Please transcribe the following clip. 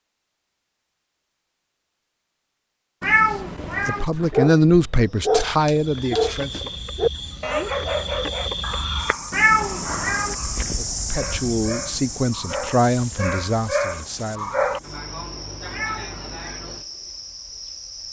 The public and then the newspapers tired of the perpetual sequence of triumph and disaster and silence.